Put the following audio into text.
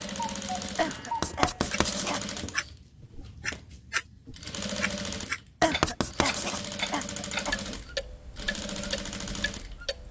(no speech)